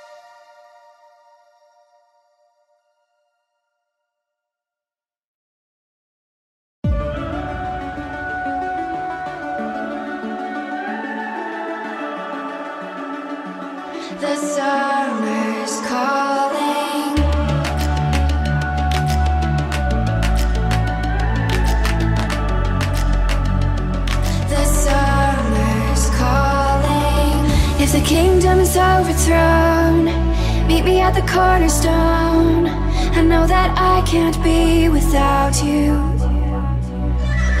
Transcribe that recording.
The summer's calling. The summer's calling. If the kingdom is overthrown, meet me at the cornerstone. I know that I can't be without you.